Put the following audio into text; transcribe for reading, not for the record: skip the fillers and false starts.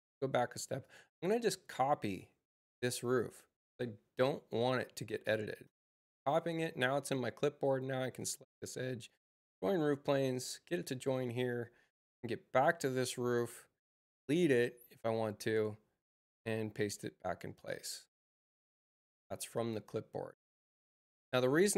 go back a step. I'm going to just copy this roof. I don't want it to get edited. Copying it, now it's in my clipboard. Now I can select this edge, join roof planes, get it to join here, and get back to this roof, delete it if I want to, and paste it back in place. That's from the clipboard. Now the reason